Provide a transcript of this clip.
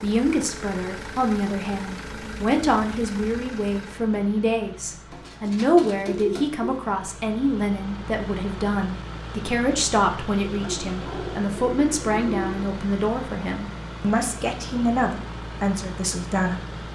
The youngest brother, on the other hand, went on his weary way for many days, and nowhere did he come across any linen that would have done. The carriage stopped when it reached him, and the footman sprang down and opened the door for him. "You must get him another," answered the Sultana.